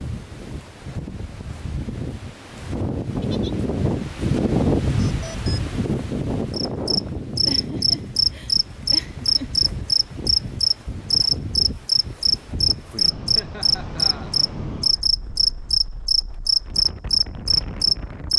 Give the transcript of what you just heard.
(no speech)